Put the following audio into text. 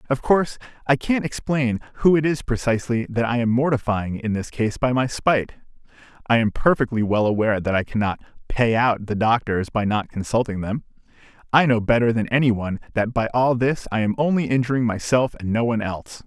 Of course, I can't explain who it is precisely that I am mortifying in this case by my spite. I am perfectly well aware that I cannot pay out the doctors by not consulting them. I know better than anyone that by all this I am only injuring myself and no one else.